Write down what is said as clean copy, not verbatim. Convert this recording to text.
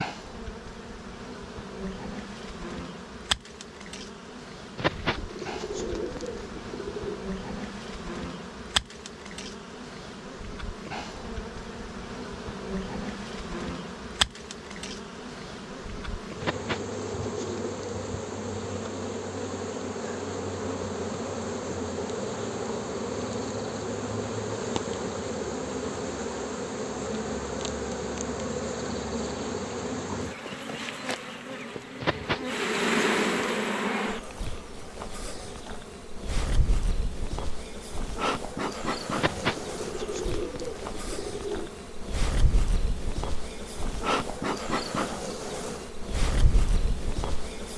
(no speech)